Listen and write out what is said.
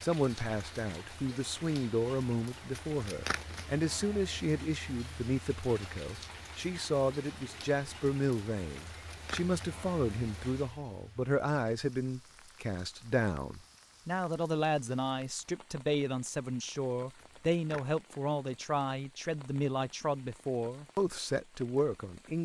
Someone passed out through the swing door a moment before her, and as soon as she had issued beneath the portico, she saw that it was Jasper Milvain. She must have followed him through the hall, but her eyes had been cast down. Now that other lads than I, stripped to bathe on Severn's shore, they no help for all they try, tread the mill I trod before. Both set to work on